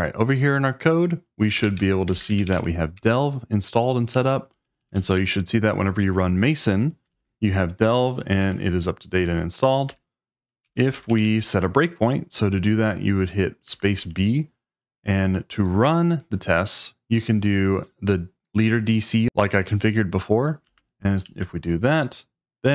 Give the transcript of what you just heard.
All right, over here in our code, we should be able to see that we have Delve installed and set up. And so you should see that whenever you run Mason, you have Delve and it is up to date and installed. If we set a breakpoint, so to do that, you would hit space B, and to run the tests, you can do the leader DC like I configured before. And if we do that,